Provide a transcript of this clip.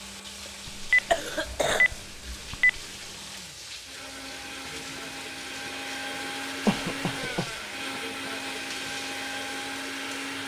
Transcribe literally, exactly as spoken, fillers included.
(no speech)